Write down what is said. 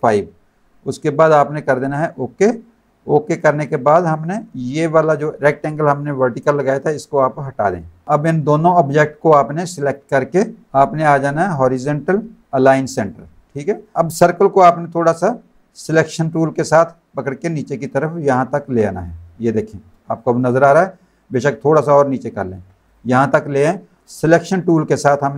5। उसके बाद आपने कर देना है ओके। ओके करने के बाद हमने ये वाला जो रेक्टेंगल हमने वर्टिकल लगाया था इसको आप हटा दें। अब इन दोनों ऑब्जेक्ट को आपने सिलेक्ट करके आपने आ जाना है हॉरिजॉन्टल अलाइन सेंटर, ठीक है। अब सर्कल को आपने थोड़ा सा सिलेक्शन टूल के साथ पकड़ के नीचे की तरफ यहाँ तक ले आना है। ये देखें आपको अब नजर आ रहा है, बेशक थोड़ा सा और नीचे कर लें, यहाँ तक ले आए। सिलेक्शन टूल के साथ हम